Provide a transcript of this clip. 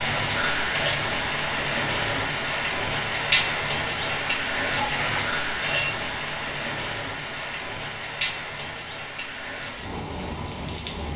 (no speech)